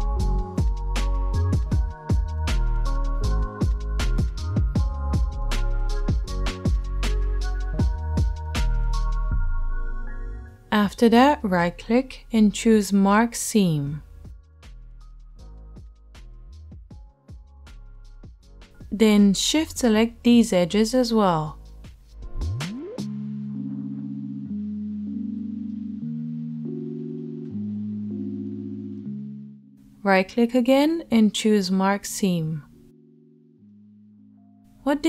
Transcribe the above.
After that, right-click and choose Mark Seam. Then Shift-select these edges as well. Right-click again and choose Mark Seam. What